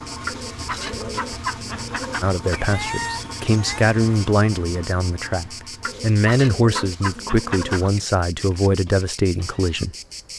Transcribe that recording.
Out of their pastures came scattering blindly adown the track, and men and horses moved quickly to one side to avoid a devastating collision.